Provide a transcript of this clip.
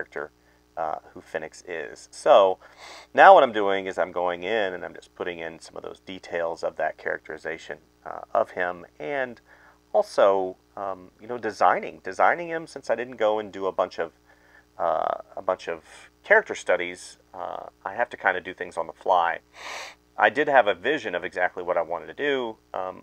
character who Phoenix is. So now what I'm doing is I'm going in and I'm just putting in some of those details of that characterization of him, and also you know, designing him, since I didn't go and do a bunch of character studies. I have to kind of do things on the fly. I did have a vision of exactly what I wanted to do,